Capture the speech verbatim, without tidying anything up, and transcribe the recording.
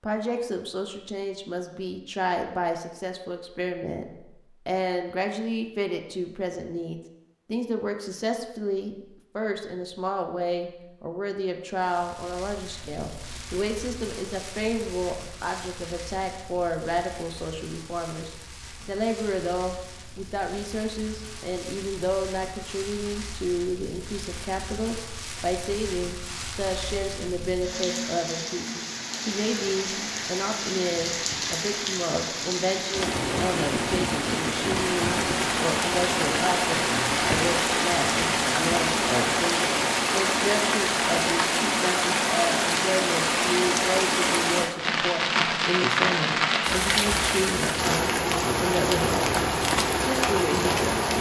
Projects of social change must be tried by a successful experiment and gradually fitted to present needs. Things that work successfully first in a small way are worthy of trial on a larger scale. The wage system is a favorable object of attack for radical social reformers. The laborer, though, without resources, and even though not contributing to the increase of capital by saving, thus shares in the benefits of increasing. He may be, and often is, a victim of invention of applications of machinery or commercial processes of which mass and the expressions of these two methods of enjoyment need relatively more to support in the family, and to be true in the system.